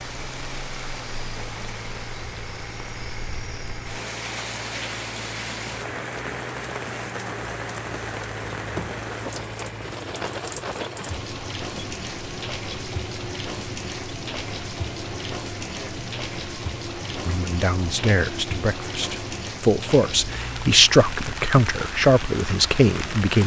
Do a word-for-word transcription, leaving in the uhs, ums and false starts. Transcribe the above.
Down the stairs to breakfast, full force. He struck the counter sharply with his cane and became